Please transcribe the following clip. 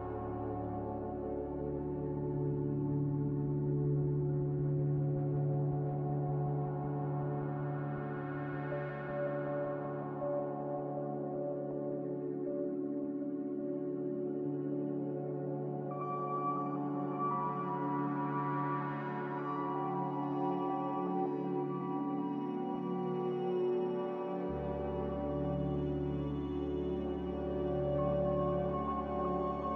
(no speech)